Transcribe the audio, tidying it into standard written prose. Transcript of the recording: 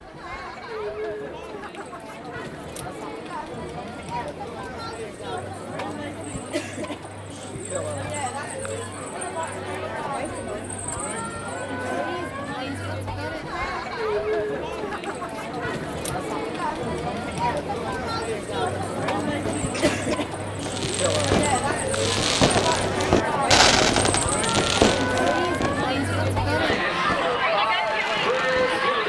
(no speech)